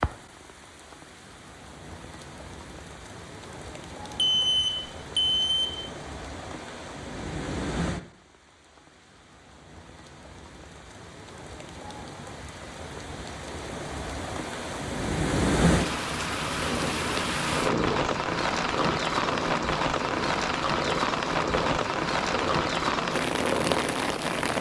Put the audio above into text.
(no speech)